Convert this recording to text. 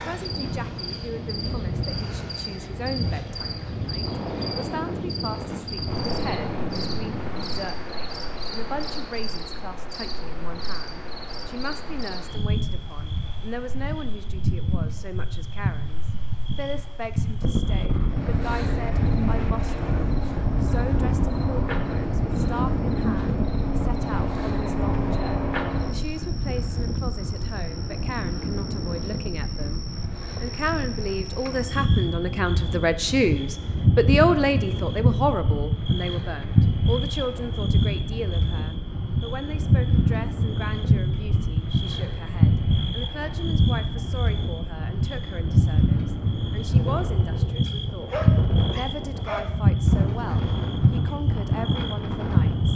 Presently Jackie, who had been promised that he should choose his own bedtime that night, was found to be fast asleep with his head on his green dessert plate and a bunch of raisins clasped tightly in one hand. She must be nursed and waited upon, and there was no one whose duty it was so much as Karen's. Phyllis begged him to stay, but Guy said, "I must go." So, dressed in pilgrim robes, with staff in hand, he set out on his long journey. The shoes were placed in a closet at home, but Karen could not avoid looking at them. And Karen believed all this happened on account of the red shoes, but the old lady thought they were horrible, and they were burnt. All the children thought a great deal of her, but when they spoke of dress and grandeur and beauty, she shook her head. And the clergyman's wife was sorry for her and took her into service, and she was industrious and thoughtful. Never did Guy fight so well. He conquered every one of the knights,